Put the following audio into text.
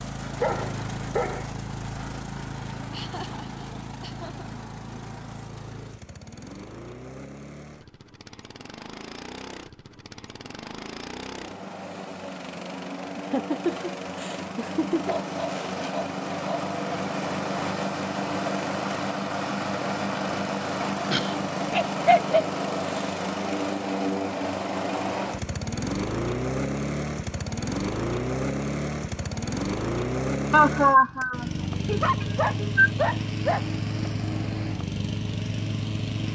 Ha ha ha.